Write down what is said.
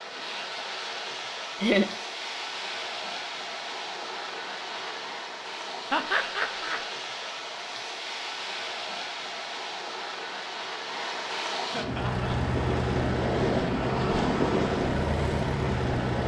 (no speech)